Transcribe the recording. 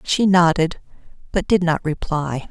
She nodded, but did not reply.